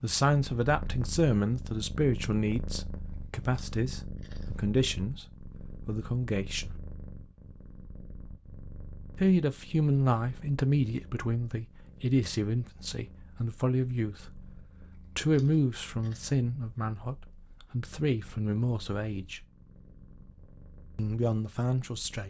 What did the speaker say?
The science of adapting sermons to the spiritual needs, capacities, and conditions of the congregation. Period of human life intermediate between the idiocy of infancy and the folly of youth. 2 removes from the sin of manhood, and 3 from the remorse of age. Beyond the financial strain